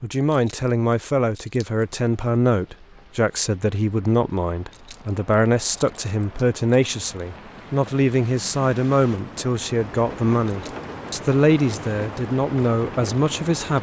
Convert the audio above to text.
"Would you mind telling my fellow to give her a £10 note?" Jack said that he would not mind, and the Baroness stuck to him pertinaciously, not leaving his side a moment till she had got the money. But the ladies there did not know as much of his habits